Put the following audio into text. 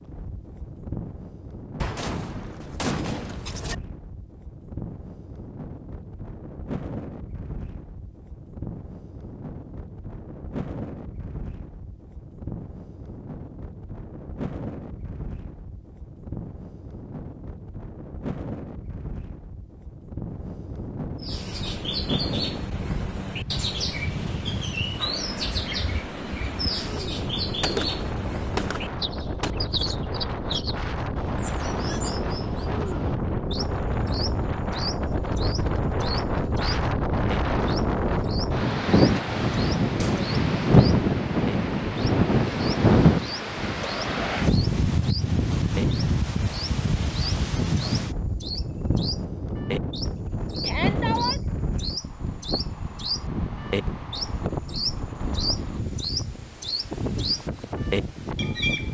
10,000?